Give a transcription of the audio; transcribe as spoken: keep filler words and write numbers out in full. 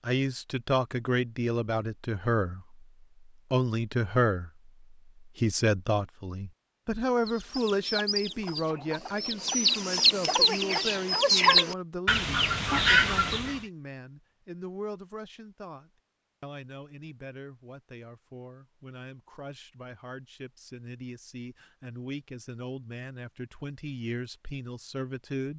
I used to talk a great deal about it to her, only to her," he said thoughtfully. "But however foolish I may be, Rodya, I can see for myself that you will very soon be one of the leading, if not the leading man, in the world of Russian thought. Shall I know any better what they are for, when I am crushed by hardships and idiocy, and weak as an old man after twenty years' penal servitude?